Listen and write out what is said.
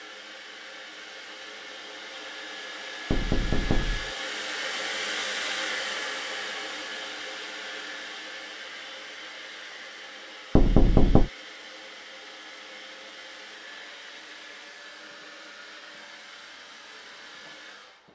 (no speech)